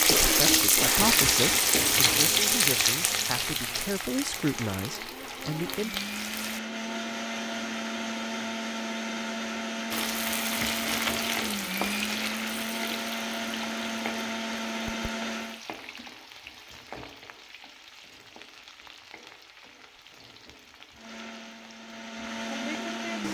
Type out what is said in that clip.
Thus, this hypothesis existing conditions have to be carefully scrutinized, and the